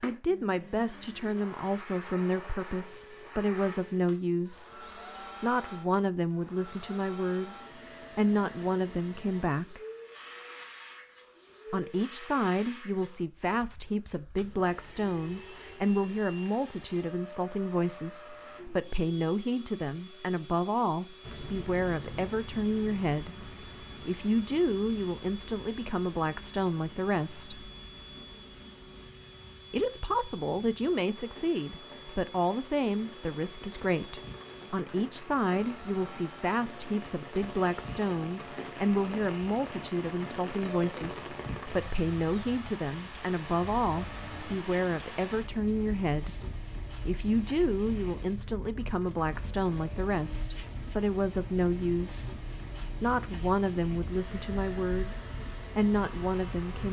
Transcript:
I did my best to turn them also from their purpose, but it was of no use. Not one of them would listen to my words, and not one of them came back. On each side you will see vast heaps of big black stones, and will hear a multitude of insulting voices, but pay no heed to them, and above all, beware of ever turning your head. If you do, you will instantly become a black stone like the rest. It is possible that you may succeed, but all the same the risk is great. On each side you will see vast heaps of big black stones, and will hear a multitude of insulting voices, but pay no heed to them, and above all, beware of ever turning your head. If you do, you will instantly become a black stone like the rest. But it was of no use. Not one of them would listen to my words, and not one of them came